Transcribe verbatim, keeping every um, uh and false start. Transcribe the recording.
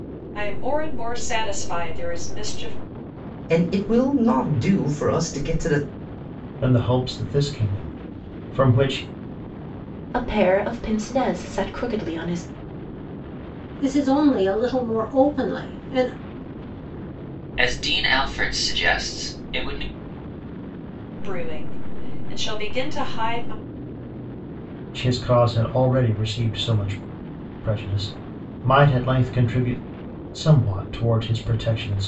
I am more and more satisfied there is mischief. And it will not do for us to get to the... and the hopes of this kingdom, from which... A pair of pince-nez sat crookedly on his... This is only a little more openly, and... As Dean Alfred suggests, it would be... brewing, and shall begin to hide... His cause had already received so much prejudice, might at length contribute somewhat towards his protection.